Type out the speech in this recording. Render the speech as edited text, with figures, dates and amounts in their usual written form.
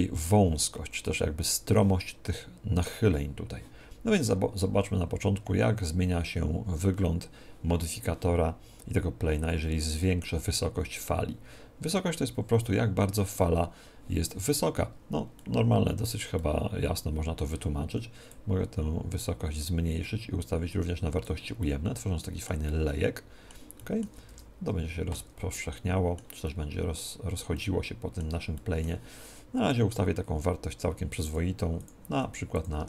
wąskość, też jakby stromość tych nachyleń tutaj. No więc zobaczmy na początku, jak zmienia się wygląd modyfikatora i tego plane'a, jeżeli zwiększę wysokość fali. Wysokość to jest po prostu, jak bardzo fala jest wysoka. No, normalne, dosyć chyba jasno można to wytłumaczyć. Mogę tę wysokość zmniejszyć i ustawić również na wartości ujemne, tworząc taki fajny lejek. Okay? To będzie się rozpowszechniało, czy też będzie rozchodziło się po tym naszym plane'ie. Na razie ustawię taką wartość całkiem przyzwoitą, na przykład na